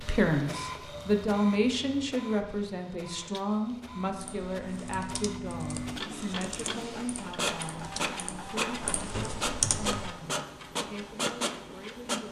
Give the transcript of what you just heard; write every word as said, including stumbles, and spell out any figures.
Appearance. The Dalmatian should represent a strong, muscular, and active dog, symmetrical in outline, and free